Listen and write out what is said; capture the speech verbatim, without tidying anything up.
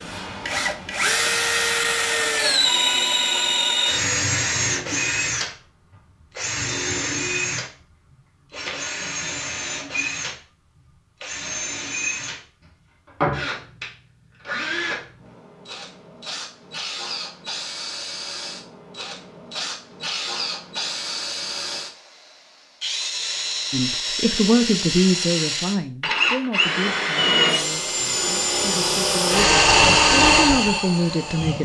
If the work is to be so refined, will not the good another thing needed to make it